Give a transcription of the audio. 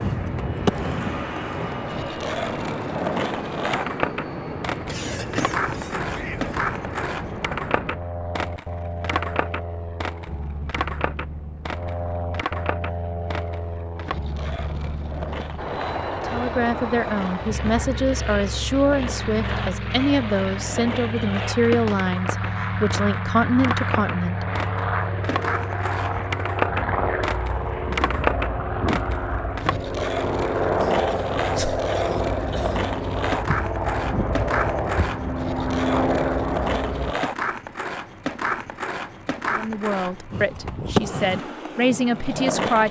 Telegraph of their own, whose messages are as sure and swift as any of those sent over the material lines which link continent to continent. In the world, Brit, she said, raising a piteous cry